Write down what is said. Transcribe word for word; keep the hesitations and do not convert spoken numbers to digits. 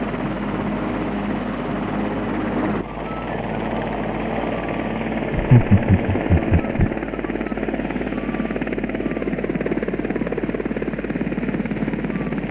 (no speech)